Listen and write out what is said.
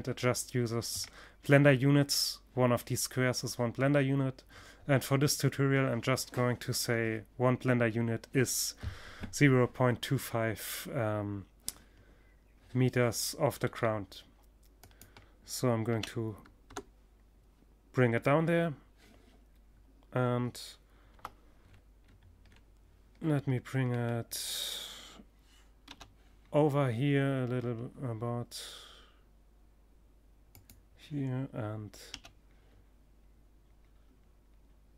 it just uses Blender units. One of these squares is one Blender unit. And for this tutorial, I'm just going to say one Blender unit is 0.25 meters off the ground. So I'm going to bring it down there. And let me bring it over here a little, about here, and